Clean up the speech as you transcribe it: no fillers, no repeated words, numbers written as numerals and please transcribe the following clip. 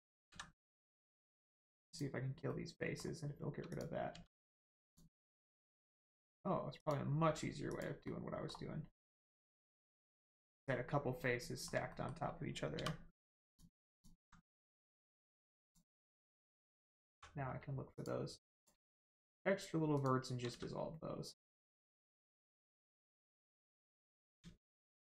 See if I can kill these faces and if it'll get rid of that. Oh, it's probably a much easier way of doing what I was doing. I had a couple faces stacked on top of each other. Now I can look for those extra little verts and just dissolve those.